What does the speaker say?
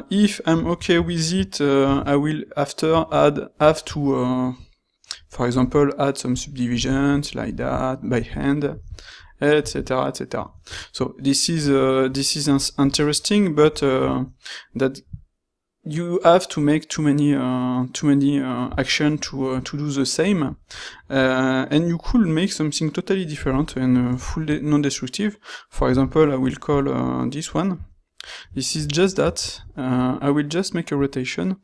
if I'm okay with it, I will after have to, for example, add some subdivisions like that by hand, etc., etc. So this is interesting, but that you have to make too many action to do the same, and you could make something totally different and full non-destructive. For example, I will call this one. This is just that. I will just make a rotation,